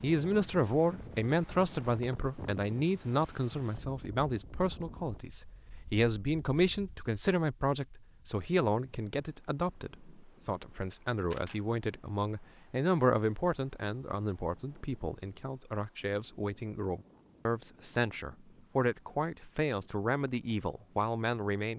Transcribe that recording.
He is Minister of War, a man trusted by the Emperor, and I need not concern myself about his personal qualities. He has been commissioned to consider my project, so he alone can get it adopted," thought Prince Andrew as he waited among a number of important and unimportant people in Count Arakcheyev's waiting room. Deserves censure, for it quite fails to remedy evil, while men remain